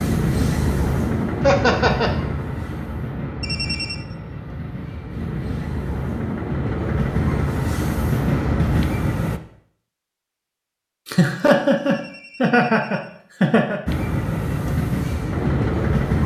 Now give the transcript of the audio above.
(no speech)